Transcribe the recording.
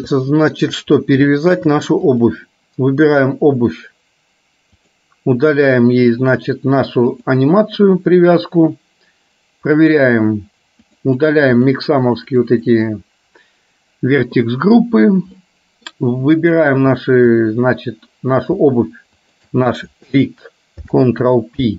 Значит, что? Перевязать нашу обувь. Выбираем обувь. Удаляем ей, значит, нашу анимацию, привязку. Проверяем. Удаляем миксамовские вот эти вертекс группы. Выбираем наши, значит, нашу обувь. Наш клик. Ctrl-P.